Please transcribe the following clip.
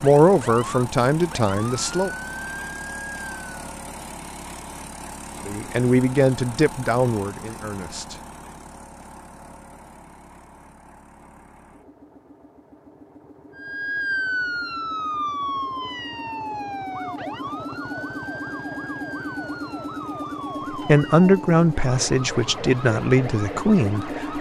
Moreover, from time to time, the slope... and we began to dip downward in earnest. An underground passage which did not lead to the Queen,